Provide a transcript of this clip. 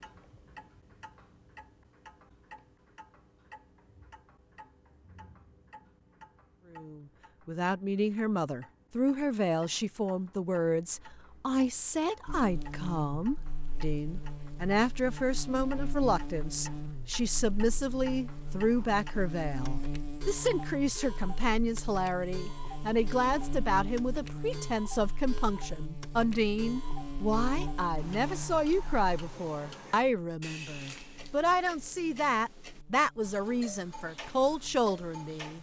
Without meeting her mother. Through her veil she formed the words, "I said I'd come." And after a first moment of reluctance, she submissively threw back her veil. This increased her companion's hilarity, and he glanced about him with a pretense of compunction. "Undine, why, I never saw you cry before." "I remember. But I don't see that. That was a reason for cold shouldering me."